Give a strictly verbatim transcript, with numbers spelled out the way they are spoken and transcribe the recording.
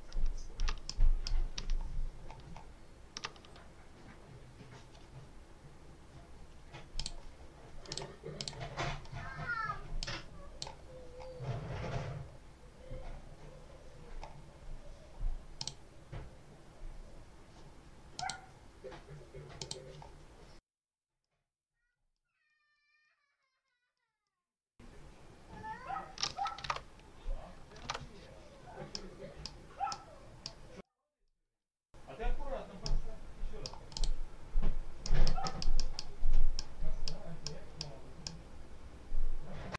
(no speech)